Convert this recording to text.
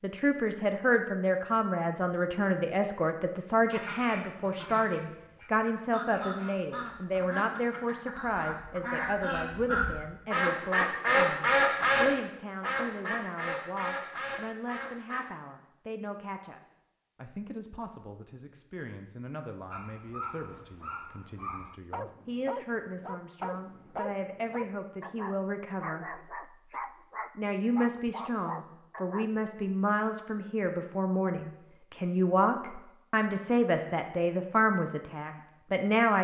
The troopers had heard from their comrades on the return of the escort that the sergeant had, before starting, got himself up as a native, and they were not therefore surprised, as they otherwise would have been, at his black skin. Williamstown only 1 hour's walk, and in less than half hour they'd no catch us. I think it is possible that his experience in another line may be of service to you, continued Mr. York. He is hurt, Miss Armstrong, but I have every hope that he will recover. Now you must be strong, for we must be miles from here before morning. Can you walk? Time to save us that day the farm was attacked, but now I